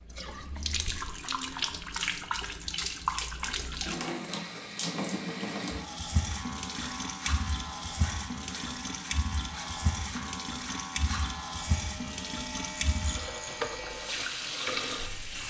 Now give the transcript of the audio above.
(no speech)